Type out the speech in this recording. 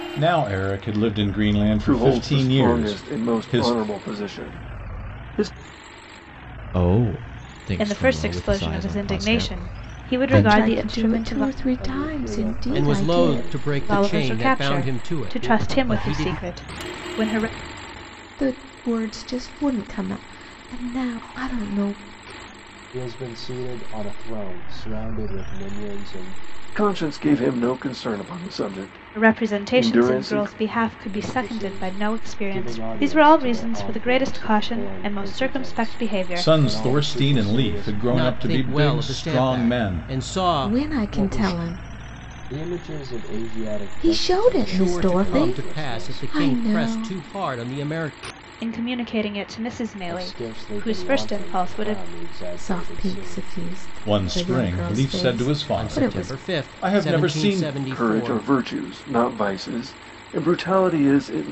Now Eric had lived in Greenland for 15 years. And most honorable position. In the first explosion of his indignation, he would regard the instrument 2 or 3 times, indeed, and was loath to break the chain that bound him to it. To trust him with his secret. When the words just wouldn't come out, and now I don't know. He has been seated on a throne, surrounded with minions and... Conscience gave him no concern upon the subject. Representations in the girl's behalf could be seconded by no experience. These were all reasons for the greatest caution and most circumspect behavior. Sons Thorstein and Leif had grown up to be big, strong men. And saw... When I can tell him. The images of Asiatic... He showed it, Miss Dorothy. To pass if the king pressed too hard on the American... In communicating it to Mrs. Maylie, whose first impulse would have... Soft pink suffused. One spring, Leif said to his father, September 5th, I have never seen... Courage are virtues, not vices, and brutality is...